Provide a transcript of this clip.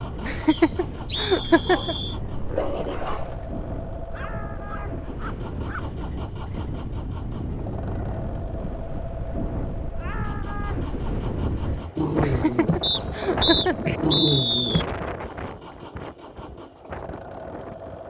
(no speech)